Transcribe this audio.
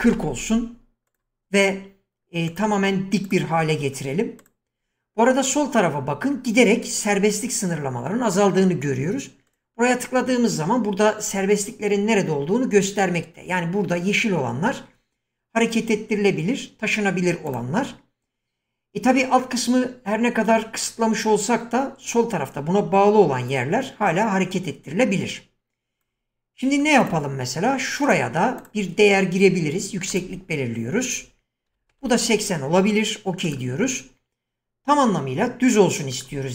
40 olsun ve tamamen dik bir hale getirelim. Bu arada sol tarafa bakın, giderek serbestlik sınırlamalarının azaldığını görüyoruz. Buraya tıkladığımız zaman burada serbestliklerin nerede olduğunu göstermekte. Yani burada yeşil olanlar hareket ettirilebilir, taşınabilir olanlar. Tabi alt kısmı her ne kadar kısıtlamış olsak da sol tarafta buna bağlı olan yerler hala hareket ettirilebilir. Şimdi ne yapalım mesela? Şuraya da bir değer girebiliriz. Yükseklik belirliyoruz. Bu da 80 olabilir. OK diyoruz. Tam anlamıyla düz olsun istiyoruz.